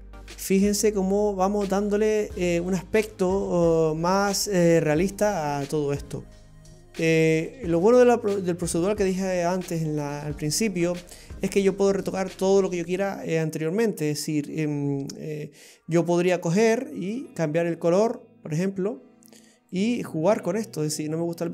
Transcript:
Fíjense cómo vamos dándole un aspecto más realista a todo esto. Lo bueno del procedural que dije antes al principio es que yo puedo retocar todo lo que yo quiera anteriormente. Es decir, yo podría coger y cambiar el color, por ejemplo, y jugar con esto. Es decir, no me gusta el